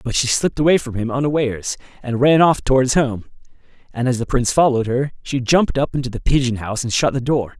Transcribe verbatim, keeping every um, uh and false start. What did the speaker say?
but she slipped away from him unawares and ran off towards home. And as the prince followed her, she jumped up into the pigeon house and shut the door.